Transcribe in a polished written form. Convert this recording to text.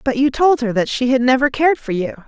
But you told her that she had never cared for you.